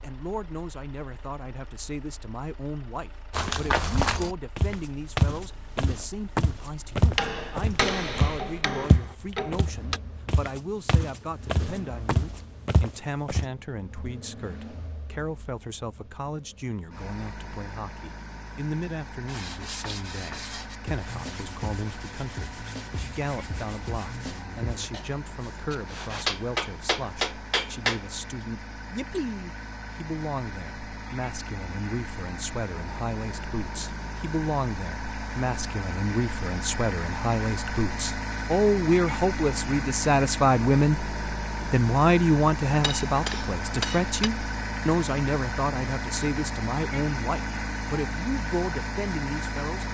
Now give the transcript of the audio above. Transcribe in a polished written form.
And Lord knows I never thought I'd have to say this to my own wife. But if you go defending these fellows, then the same thing applies to you. I'm damned if I'll agree to all your freak notions, but I will say I've got to depend on you. In tam o' shanter and tweed skirt, Carol felt herself a college junior going out to play hockey. In the mid-afternoon of this same day, Kennicott was called into the country. She galloped down a block, and as she jumped from a curb across a welter of slush, she gave a stupid yippee. He belonged there, masculine in reefer and sweater and high-laced boots. He belonged there, masculine in reefer and sweater and high-laced boots. Oh, we're hopeless, we dissatisfied women. Then why do you want to have us about the place? To fret you? Knows I never thought I'd have to say this to my own wife. But if you go defending these fellows,